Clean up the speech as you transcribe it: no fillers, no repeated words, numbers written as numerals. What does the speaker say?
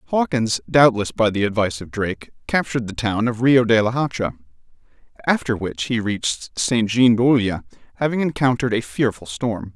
Hawkins, doubtless by the advice of Drake, captured the town of Rio de la Hacha, after which he reached Saint-Jean-d'Ulloa, having encountered a fearful storm.